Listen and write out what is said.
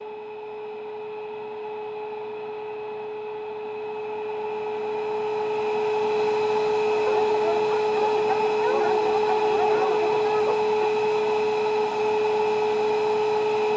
(no speech)